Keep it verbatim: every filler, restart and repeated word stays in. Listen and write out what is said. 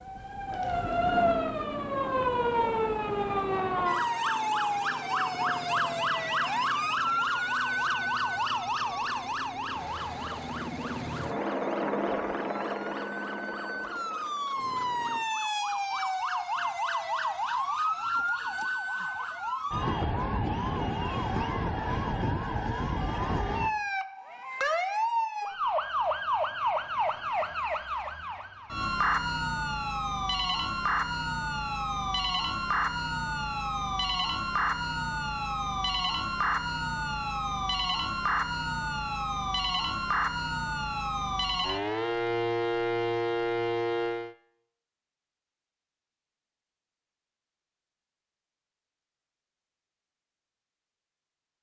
(no speech)